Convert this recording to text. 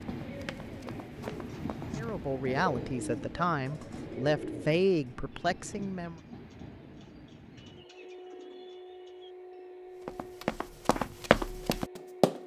Terrible realities at the time left vague, perplexing memories.